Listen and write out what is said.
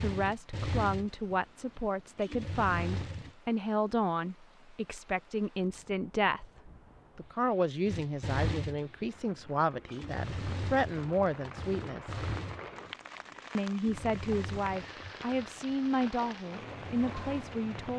The rest clung to what supports they could find and held on, expecting instant death. The Carl was using his eyes with an increasing suavity that threatened more than sweetness. He said to his wife, "I have seen my daughter in the place where you told